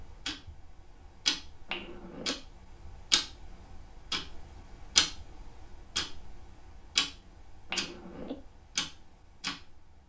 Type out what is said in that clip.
(no speech)